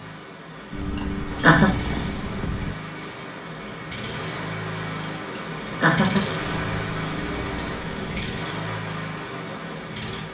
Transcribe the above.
(no speech)